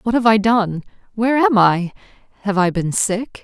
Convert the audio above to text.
What have I done? Where am I? Have I been sick?